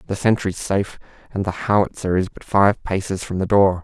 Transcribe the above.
The sentry's safe, and the howitzer is but 5 paces from the door.